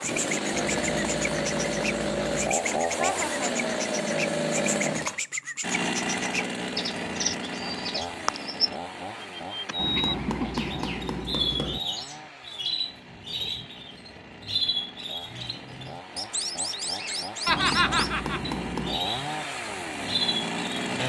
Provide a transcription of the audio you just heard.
(no speech)